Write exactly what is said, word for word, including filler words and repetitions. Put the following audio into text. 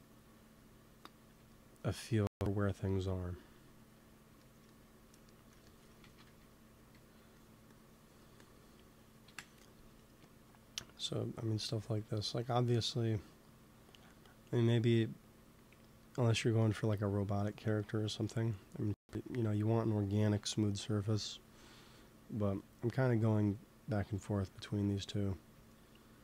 a feel for where things are. So, I mean, stuff like this. Like, obviously, I mean, maybe, unless you're going for, like, a robotic character or something, I mean, you know, you want an organic, smooth surface, but I'm kind of going back and forth between these two.